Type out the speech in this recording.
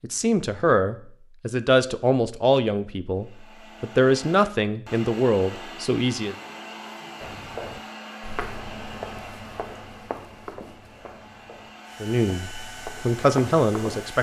It seemed to her, as it does to almost all young people, that there is nothing in the world so easy as... Afternoon, when Cousin Helen was expecting